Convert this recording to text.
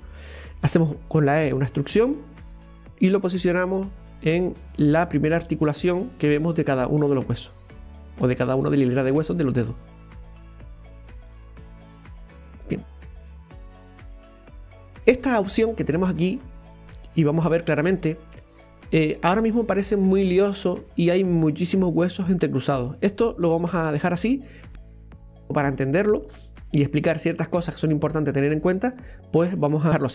Hacemos con la E una extrusión y lo posicionamos en la primera articulación que vemos de cada uno de los huesos, o de cada una de la hilera de huesos de los dedos. Bien. Esta opción que tenemos aquí, y vamos a ver claramente, ahora mismo parece muy lioso y hay muchísimos huesos entrecruzados. Esto lo vamos a dejar así para entenderlo y explicar ciertas cosas que son importantes tener en cuenta, pues vamos a dejarlo así.